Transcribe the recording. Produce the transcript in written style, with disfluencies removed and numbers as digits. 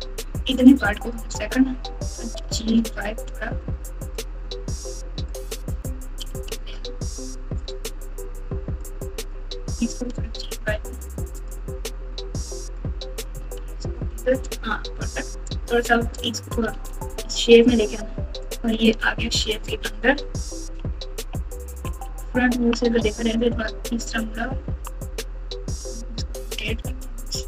इतने पार्ट को second G5 थोड़ा इसको G5 हाँ परफेक्ट। थोड़ा सा इसको थोड़ा शेप में लेके आना और ये आ गया शेप के अंदर। फ्रंट व्यू से अगर देखा जाए तो तीसरा मुड़ा